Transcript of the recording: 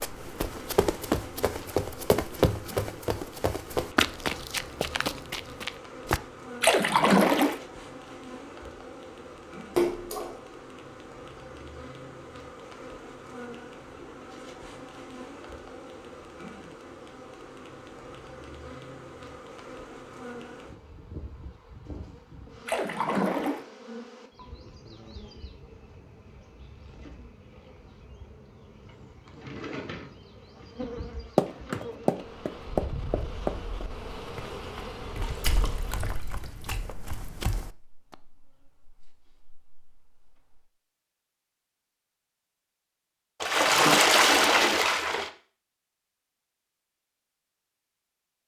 (no speech)